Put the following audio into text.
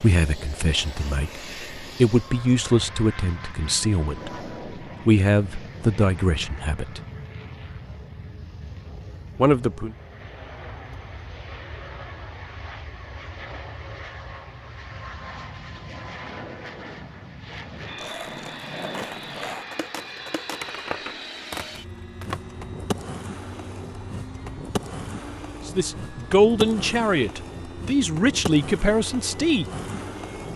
We have a confession to make. It would be useless to attempt concealment. We have the digression habit. One of the this golden chariot, these richly caparisoned steeds.